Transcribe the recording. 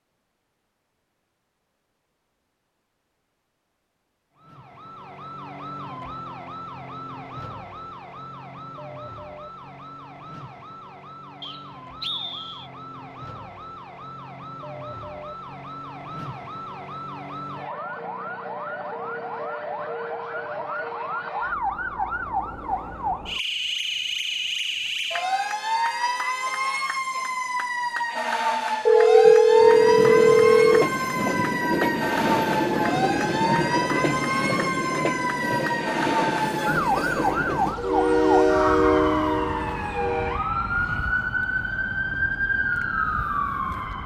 (no speech)